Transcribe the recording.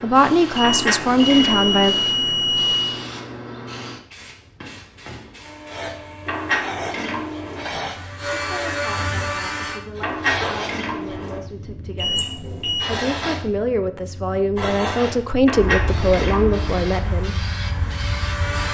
A botany class was formed in town by we took together. I grew so familiar with this volume that I felt acquainted with the poet long before I met him.